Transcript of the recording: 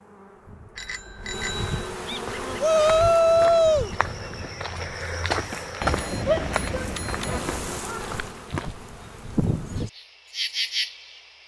(no speech)